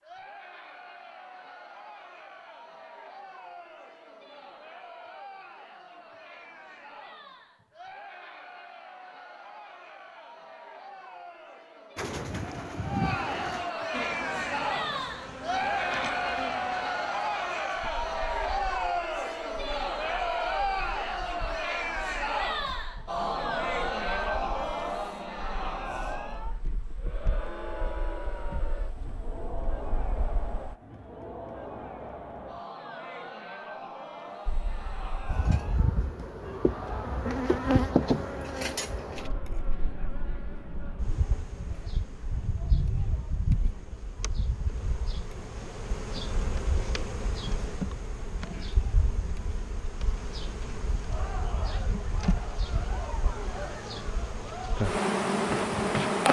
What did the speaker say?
Okay.